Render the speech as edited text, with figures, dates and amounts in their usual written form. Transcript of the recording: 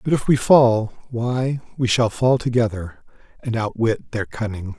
But if we fall, why, we shall fall together, and outwit their cunning.